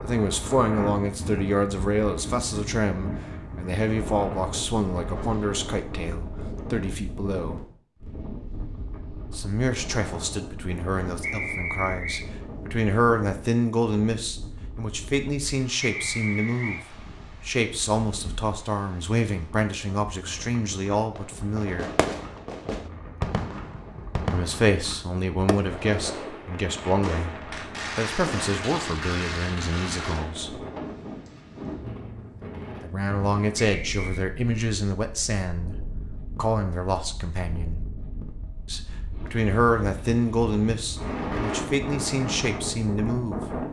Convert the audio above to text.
The thing was flying along its 30 yards of rail as fast as a tram, and the heavy fall blocks swung like a ponderous kite tail, 30 feet below. Some merest trifle stood between her and those elfin cries, between her and that thin golden mist in which faintly seen shapes seemed to move. Shapes almost of tossed arms, waving, brandishing objects strangely all but familiar. From his face, only one would have guessed, and guessed wrongly, that his preferences were for billiard rings and musicals. They ran along its edge over their images in the wet sand, calling their lost companion. Between her and that thin golden mist, in which faintly seen shapes seemed to move.